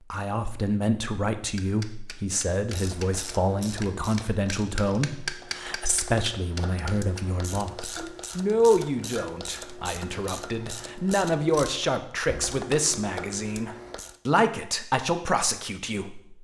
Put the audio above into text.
I often meant to write to you, he said, his voice falling to a confidential tone, especially when I heard of your loss. No, you don't, I interrupted. None of your sharp tricks with this magazine. Like it, I shall prosecute you.